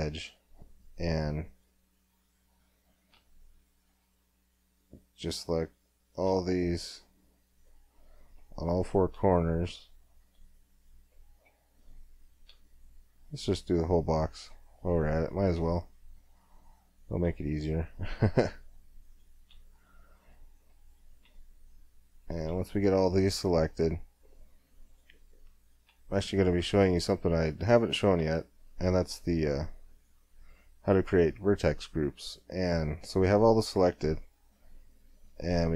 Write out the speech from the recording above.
edge and just like all these on all four corners. Let's just do the whole box while we're at it. Might as well. It'll make it easier. And once we get all these selected, I'm actually going to be showing you something I haven't shown yet, and that's the how to create vertex groups. And so we have all the selected, and